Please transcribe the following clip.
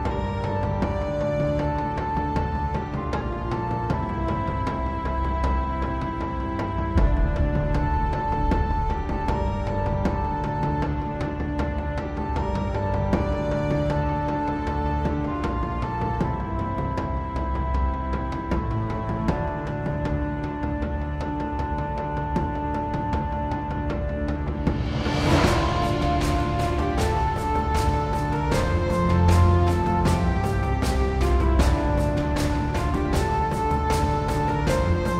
(no speech)